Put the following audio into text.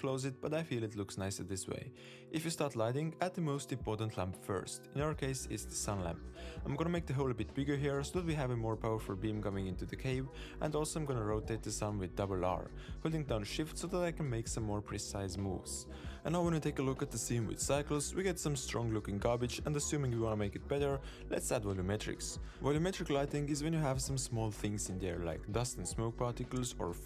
close it, but I feel it looks nicer this way. If you start lighting, add the most important lamp first. In our case, it's the sun lamp. I'm gonna make the hole a bit bigger here so that we have a more powerful beam coming into the cave, and also I'm gonna rotate the sun with double R, holding down shift so that I can make some more precise moves. And now when we take a look at the scene with cycles, we get some strong looking garbage, and assuming we wanna make it better, let's add volumetrics. Volumetric lighting is when you have some small things in there like dust and smoke particles or